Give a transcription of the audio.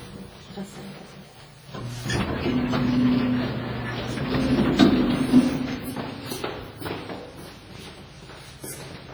(no speech)